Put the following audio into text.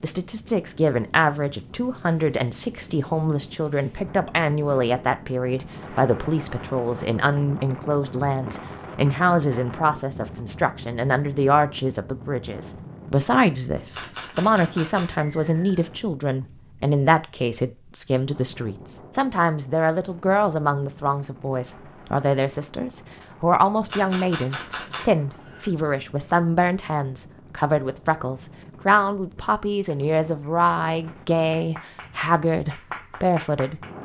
The statistics give an average of 260 homeless children picked up annually at that period by the police patrols in unenclosed lands, in houses in process of construction, and under the arches of the bridges. Besides this, the monarchy sometimes was in need of children, and in that case it skimmed the streets. Sometimes there are little girls among the throngs of boys, or they their sisters, who are almost young maidens, thin, feverish, with sunburnt hands, covered with freckles, crowned with poppies and ears of rye, gay, haggard, barefooted,